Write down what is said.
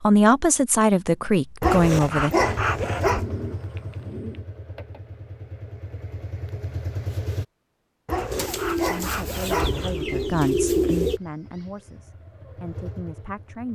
on the opposite side of the creek, going over the... guns, men and horses, and taking his pack train